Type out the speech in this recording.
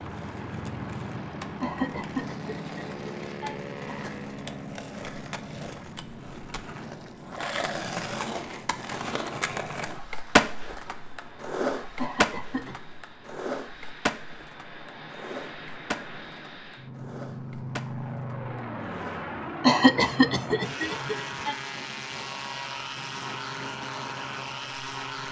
(no speech)